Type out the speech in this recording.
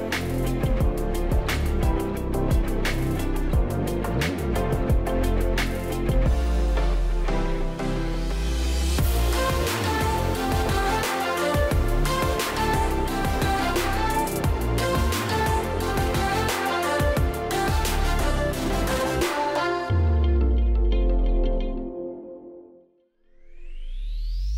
(no speech)